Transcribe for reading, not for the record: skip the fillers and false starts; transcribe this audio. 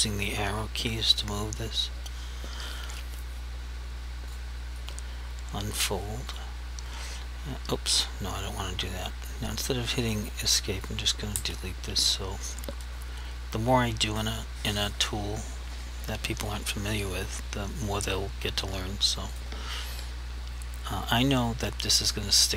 Using the arrow keys to move this. Unfold. Oops, no, I don't want to do that. Now instead of hitting escape, I'm just going to delete this. So the more I do in a tool that people aren't familiar with, the more they'll get to learn. So I know that this is going to stick